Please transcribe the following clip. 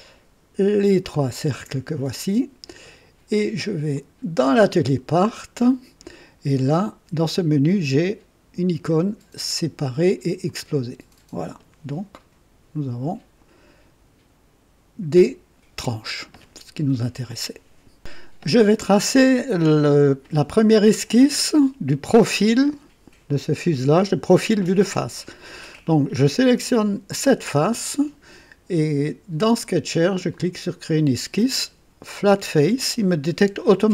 les 3 cercles que voici, et je vais dans l'atelier Part, et là, dans ce menu, j'ai une icône séparée et explosée. Voilà, donc nous avons des tranches, ce qui nous intéressait. Je vais tracer la première esquisse du profil de ce fuselage, le profil vu de face. Donc je sélectionne cette face et dans Sketcher, je clique sur créer une esquisse, Flat Face, il me détecte automatiquement